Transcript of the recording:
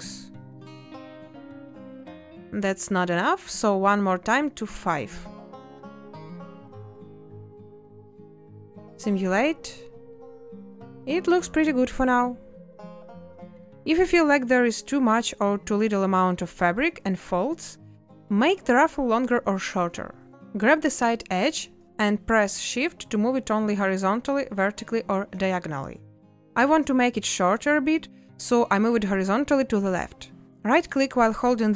6. That's not enough, so one more time to 5. Simulate. It looks pretty good for now. If you feel like there is too much or too little amount of fabric and folds, make the ruffle longer or shorter. Grab the side edge and press Shift to move it only horizontally, vertically or diagonally. I want to make it shorter a bit, so I move it horizontally to the left. Right-click while holding